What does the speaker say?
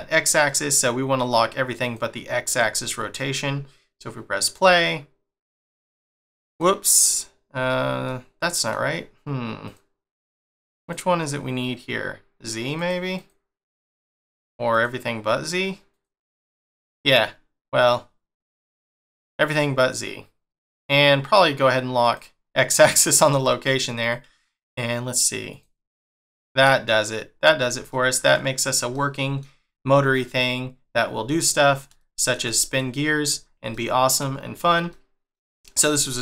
x-axis, so we want to lock everything but the x-axis rotation. So if we press play, whoops, that's not right. Which one is it we need here? Z maybe? Or everything but Z? Yeah, well, everything but Z. And probably go ahead and lock x-axis on the location there. And let's see. That does it. That does it for us. That makes us a working motory thing that will do stuff such as spin gears and be awesome and fun. So this was